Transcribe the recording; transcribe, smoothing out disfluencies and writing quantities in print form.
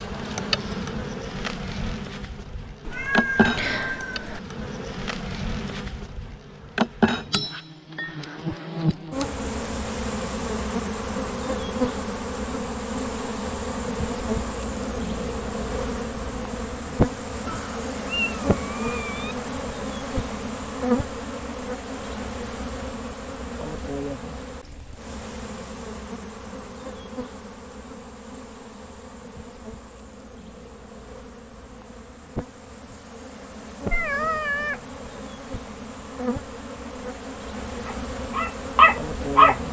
(no speech)